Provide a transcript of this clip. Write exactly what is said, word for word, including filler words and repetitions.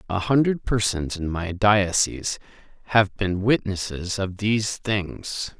A hundred persons in my diocese have been witnesses of these things.